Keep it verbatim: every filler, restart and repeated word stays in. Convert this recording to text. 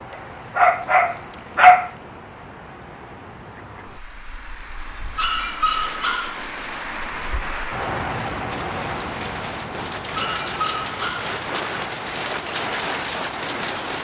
(no speech)